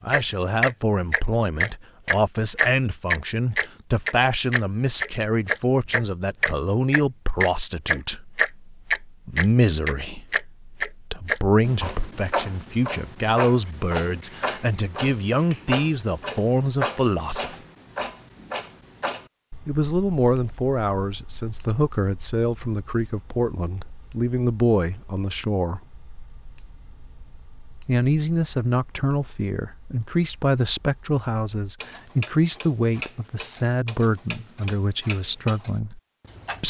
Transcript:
I shall have for employment, office, and function to fashion the miscarried fortunes of that colonial prostitute. Misery. To bring to perfection future gallows birds, and to give young thieves the forms of philosophy. It was little more than 4 hours since the hooker had sailed from the creek of Portland, leaving the boy on the shore. The uneasiness of nocturnal fear, increased by the spectral houses, increased the weight of the sad burden under which he was struggling.